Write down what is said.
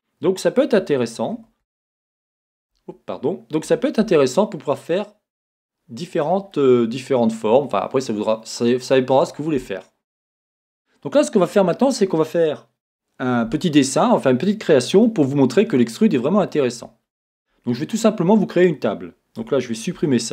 Donc ça peut être intéressant. Donc ça peut être intéressant pour pouvoir faire différentes formes. Enfin, après, ça dépendra de ce que vous voulez faire. Donc là, ce qu'on va faire maintenant, c'est qu'on va faire un petit dessin, on va faire une petite création pour vous montrer que l'extrude est vraiment intéressant. Donc je vais tout simplement vous créer une table. Donc là, je vais supprimer ça.